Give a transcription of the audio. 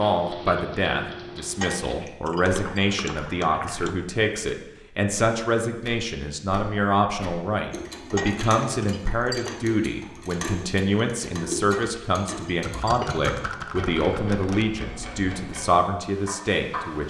involved by the death, dismissal, or resignation of the officer who takes it, and such resignation is not a mere optional right, but becomes an imperative duty when continuance in the service comes to be in conflict with the ultimate allegiance due to the sovereignty of the state to which